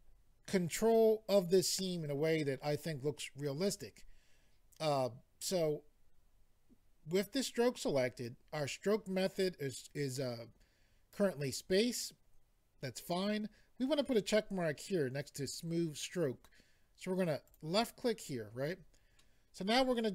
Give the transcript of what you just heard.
control of this seam in a way that I think looks realistic. So with the stroke selected, our stroke method is currently space. That's fine. We want to put a check mark here next to smooth stroke. So we're going to left click here, right? So now we're going to